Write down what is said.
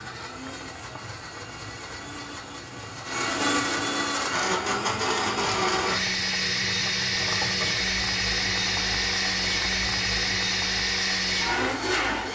(no speech)